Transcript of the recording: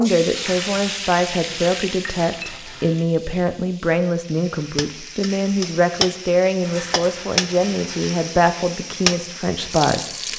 wonder that Trayvor's spies had failed to detect in the apparently brainless nincompoop the man whose reckless daring and resourceful ingenuity had baffled the keenest French spies.